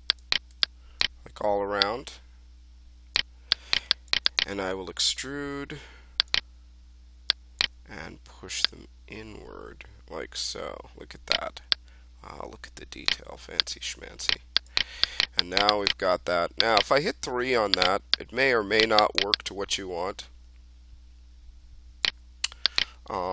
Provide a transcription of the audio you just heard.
like all around, and I will extrude and push them inward like so. Look at that. Look at the detail, fancy schmancy. And now we've got that. Now if I hit 3 on that, it may or may not work to what you want.